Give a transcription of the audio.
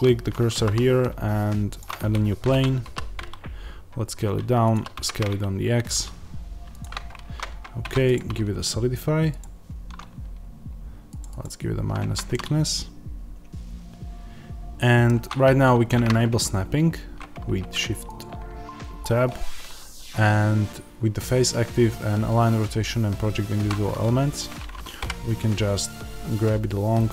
click the cursor here and add a new plane. Let's scale it down, scale it on the X. Okay, give it a solidify. Let's give it a minus thickness. And right now we can enable snapping with Shift Tab, and with the face active and align rotation and project individual elements, we can just grab it along